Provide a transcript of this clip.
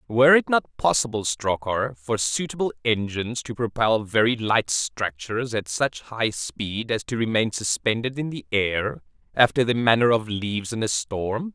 Were it not possible, Strokor, for suitable engines to propel very light structures at such high speed as to remain suspended in the air, after the manner of leaves in a storm?